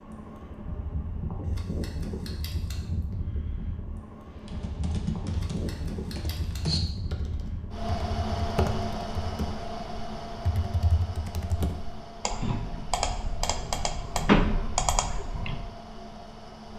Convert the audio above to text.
(no speech)